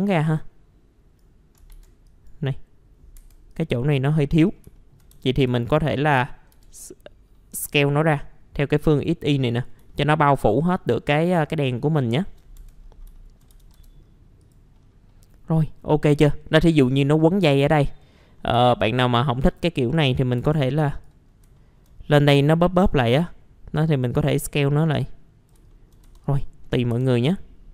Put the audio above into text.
ra ha. Này, cái chỗ này nó hơi thiếu. Vậy thì mình có thể là scale nó ra theo cái phương XY này nè, cho nó bao phủ hết được cái đèn của mình nhé. Rồi, ok chưa? Đó, thí dụ như nó quấn dây ở đây. Bạn nào mà không thích cái kiểu này thì mình có thể là lên đây nó bóp lại á. Nó thì mình có thể scale nó lại. Rồi, tùy mọi người nhé.